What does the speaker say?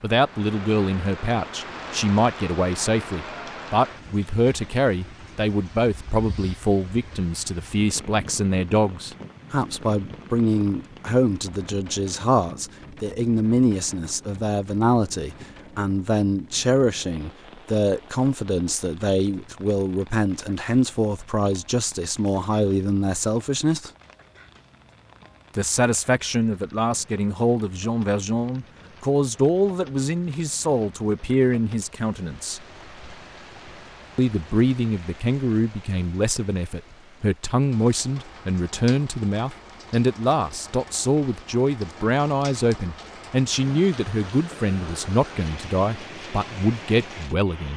Without the little girl in her pouch, she might get away safely, but with her to carry, they would both probably fall victims to the fierce blacks and their dogs. Perhaps by bringing home to the judges' hearts the ignominiousness of their venality, and then cherishing the confidence that they will repent and henceforth prize justice more highly than their selfishness. The satisfaction of at last getting hold of Jean Valjean caused all that was in his soul to appear in his countenance. The breathing of the kangaroo became less of an effort. Her tongue moistened and returned to the mouth, and at last Dot saw with joy the brown eyes open, and she knew that her good friend was not going to die, but would get well again.